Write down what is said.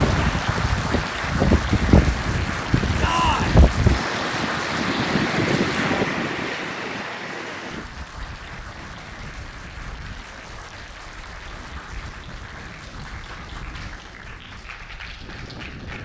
(no speech)